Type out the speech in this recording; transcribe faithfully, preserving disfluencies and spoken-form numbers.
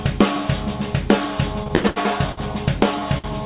(no speech)